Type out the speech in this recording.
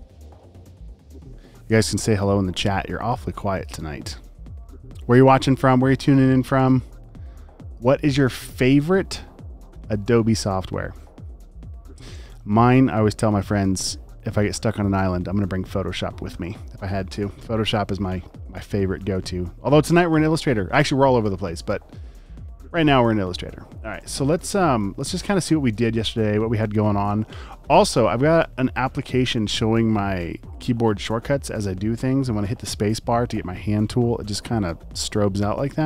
You guys can say hello in the chat. You're awfully quiet tonight. Where are you watching from? Where are you tuning in from? What is your favorite Adobe software? Mine, I always tell my friends, if I get stuck on an island, I'm going to bring Photoshop with me if I had to. Photoshop is my favorite go-to. Although tonight we're in Illustrator. Actually, we're all over the place, but right now we're in Illustrator. All right, so let's just kind of see what we did yesterday, what we had going on. Also, I've got an application showing my keyboard shortcuts as I do things, and when I hit the space bar to get my hand tool, it just kind of strobes out like that.